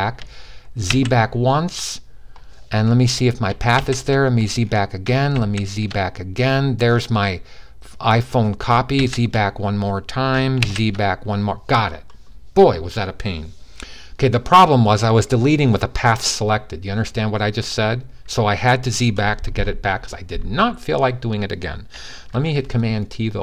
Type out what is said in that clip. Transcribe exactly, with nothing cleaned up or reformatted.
back, Z back once, and let me see if my path is there. Let me Z back again. Let me Z back again. There's my iPhone copy. Z back one more time. Z back one more. Got it. Boy, was that a pain. Okay, the problem was I was deleting with a path selected. You understand what I just said? So I had to Z back to get it back because I did not feel like doing it again. Let me hit Command T though.